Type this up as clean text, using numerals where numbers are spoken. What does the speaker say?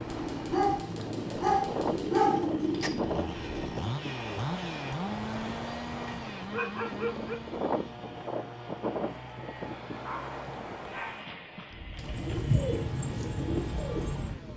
(no speech)